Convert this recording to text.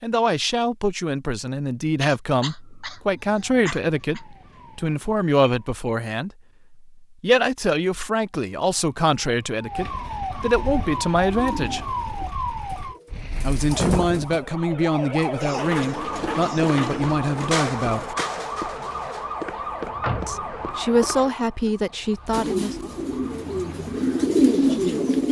And though I shall put you in prison, and indeed have come, quite contrary to etiquette, to inform you of it beforehand, yet I tell you frankly, also contrary to etiquette, that it won't be to my advantage. I was in 2 minds about coming beyond the gate without ringing, not knowing what you might have a dog about. She was so happy that she thought it was...